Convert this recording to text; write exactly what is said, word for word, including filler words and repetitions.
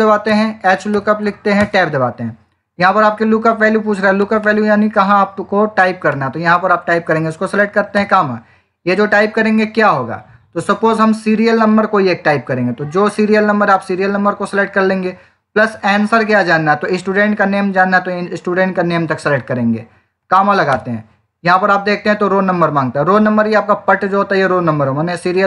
दबाते हैं, H lookup लिखते हैं, टैब दबाते हैं। यहाँ पर आपके लुकअप वैल्यू पूछ रहा है, लुकअप वैल्यू यानी कहाँ आपको टाइप करना है, तो यहाँ पर आप टाइप करेंगे, उसको सेलेक्ट करते हैं काम। ये जो टाइप करेंगे क्या होगा, तो सपोज हम सीरियल नंबर कोई एक टाइप करेंगे, तो जो सीरियल नंबर आप सीरियल नंबर को सेलेक्ट कर लेंगे, प्लस आंसर क्या जानना है, तो स्टूडेंट का नेम जानना है, तो स्टूडेंट का नेम तक सेलेक्ट करेंगे, कामा लगाते हैं। यहाँ पर आप देखते हैं तो रोल नंबर मांगता है, रोल नंबर ये आपका पट जो होता है ये रोल नंबर हो, मैंने सीरियल